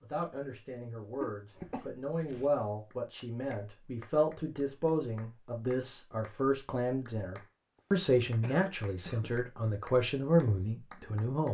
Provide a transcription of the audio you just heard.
Without understanding her words, but knowing well what she meant, we fell to disposing of this our first clam dinner. Conversation naturally centered on the question of our moving to a new home.